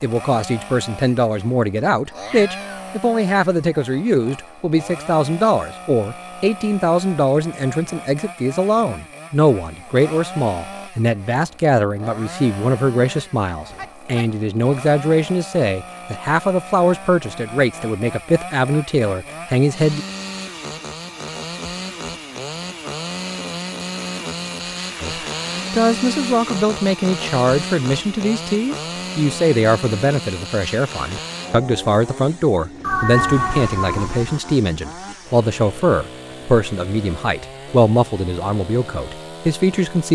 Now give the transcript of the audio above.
It will cost each person $10 more to get out, which, if only half of the tickets are used, will be $6,000, or $18,000 in entrance and exit fees alone. No one, great or small, in that vast gathering but received one of her gracious smiles, and it is no exaggeration to say that half of the flowers purchased at rates that would make a Fifth Avenue tailor hang his head. Does Mrs. Rockerbilt make any charge for admission to these teas? You say they are for the benefit of the Fresh Air Fund. Tugged as far as the front door, and then stood panting like an impatient steam engine, while the chauffeur, a person of medium height, well muffled in his automobile coat, his features concealed